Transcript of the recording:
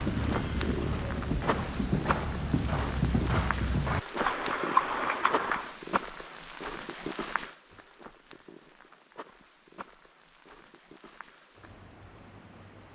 (no speech)